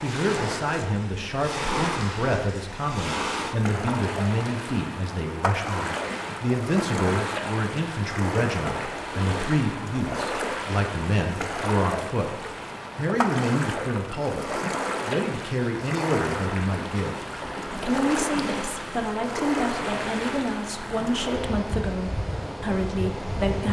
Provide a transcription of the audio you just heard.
He heard beside him the sharp, panting breath of his comrade, and the beat of many feet as they rushed on. The Invincibles were an infantry regiment, and the three youths, like the men, were on foot. Harry remained with Colonel Talbot, ready to carry any order that he might give. I can only say this, that I liked him better than anyone else one short month ago. Hurriedly,